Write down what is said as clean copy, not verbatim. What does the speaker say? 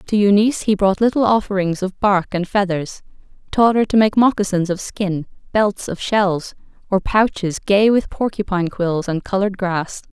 To Eunice he brought little offerings of bark and feathers, taught her to make moccasins of skin, belts of shells, or pouches gay with porcupine quills and coloured grass.